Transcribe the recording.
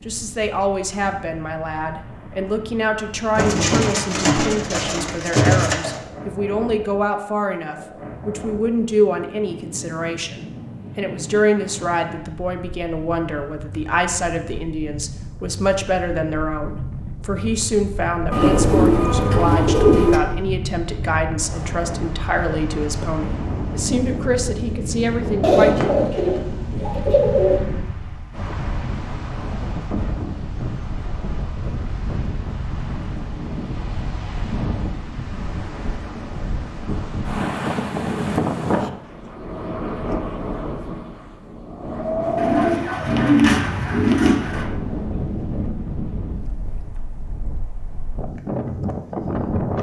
just as they always have been, my lad, and looking out to try and turn us into pincushions for their arrows, if we'd only go out far enough, which we wouldn't do on any consideration. And it was during this ride that the boy began to wonder whether the eyesight of the Indians was much better than their own, for he soon found that once more he was obliged to leave out any attempt at guidance and trust entirely to his pony. It seemed to Chris that he could see everything quite clearly.